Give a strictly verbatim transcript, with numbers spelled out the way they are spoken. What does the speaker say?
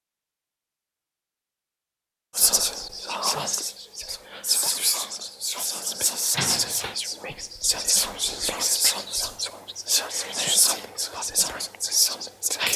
(no speech)